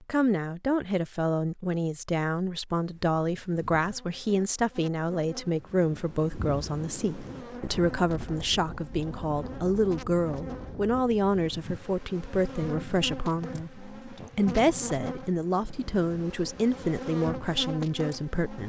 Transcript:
"Come now, don't hit a fellow when he is down," responded Dolly from the grass where he and Stuffy now lay to make room for both girls on the seat, to recover from the shock of being called a little girl when all the honours of her 14th birthday were fresh upon her. And Bess said, in the lofty tone which was infinitely more crushing than Joe's impertinence,